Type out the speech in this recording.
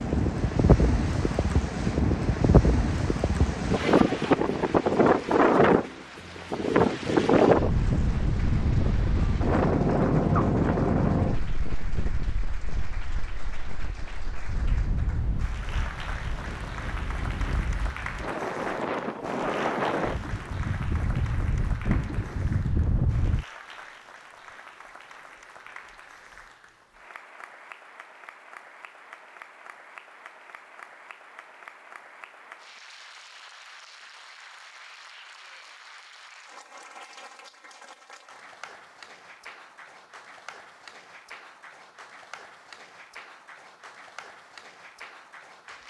(no speech)